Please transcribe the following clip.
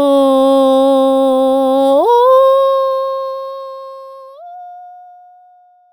(no speech)